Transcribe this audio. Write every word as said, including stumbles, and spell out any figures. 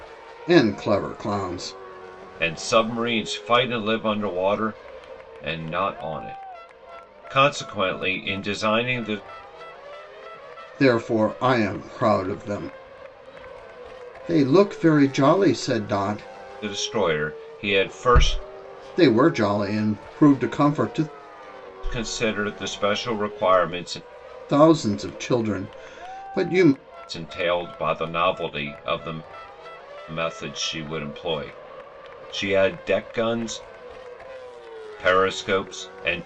And clever clowns. And submarines fight and live underwater and not on it. Consequently, in designing the... Therefore, I am proud of them. They look very jolly, said Dot. The destroyer, he had first... They were jolly and proved a comfort to... consider the special requirements... thousands of children, but you... entailed by the novelty of the methods she would employ. She had deck guns, periscopes, and